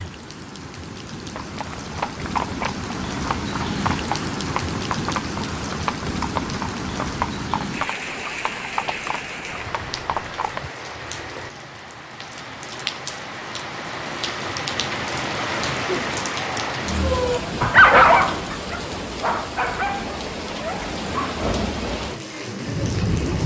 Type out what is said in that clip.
(no speech)